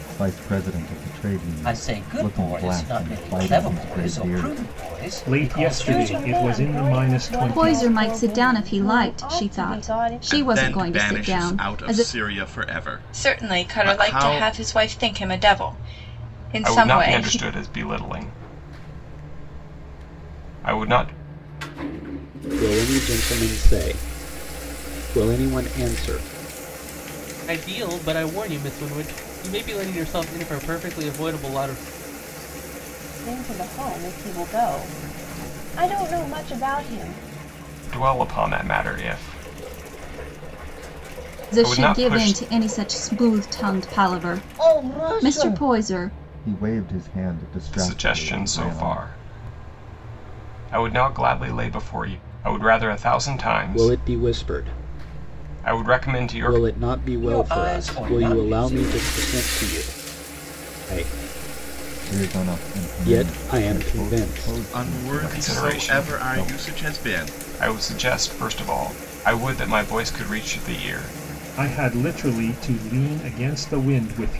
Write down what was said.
Vice President of the Trade Union. I say good boys, not really clever boys or prudent boys. Late yesterday, it was in the -20. Poyser might sit down if he liked, she thought. She wasn't going to sit down. Out of Syria forever. Certainly, Cutter liked to have his wife think him a devil. In some way. I would not be understood as belittling. I would not. Will any gentleman say? Will anyone answer? Ideal, but I warn you, Miss Winwood, you may be letting yourself in for a perfectly avoidable lot of... Into the home if he will go. I don't know much about him. Dwell upon that matter if... As if she'd give in to any such smooth-tongued palaver. Oh, Mr. Poyser. He waved his hand distractedly. Suggestion so far. I would now gladly lay before you. I would rather 1,000 times... Will it be whispered? I would recommend to your... Will it not be well for us? Will you allow me to present to you? Yet I am convinced. Unworthy soever our usage has been. I would suggest, first of all, I would that my voice could reach the ear. I had literally to lean against the wind with